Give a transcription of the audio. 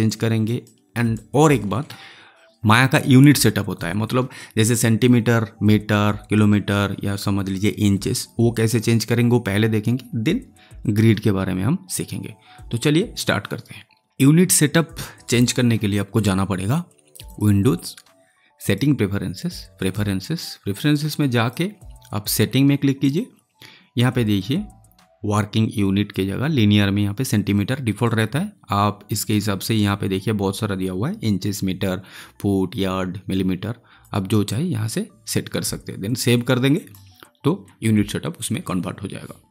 Change करेंगे। And और एक बात, माया का यूनिट सेटअप होता है, मतलब जैसे सेंटीमीटर, मीटर, किलोमीटर या समझ लीजिए इंचेस, वो कैसे चेंज करेंगे वो पहले देखेंगे, देन ग्रिड के बारे में हम सीखेंगे। तो चलिए स्टार्ट करते हैं। यूनिट सेटअप चेंज करने के लिए आपको जाना पड़ेगा विंडोज, सेटिंग, प्रेफरेंसेस में जाके आप सेटिंग में क्लिक कीजिए। यहाँ पे देखिए वर्किंग यूनिट की जगह लीनियर में यहाँ पे सेंटीमीटर डिफ़ॉल्ट रहता है, आप इसके हिसाब से यहाँ पे देखिए बहुत सारा दिया हुआ है, inches, metre, foot, yard, millimetre, आप जो चाहे यहाँ से सेट कर सकते हैं। देन सेव कर देंगे तो यूनिट सेटअप उसमें कन्वर्ट हो जाएगा।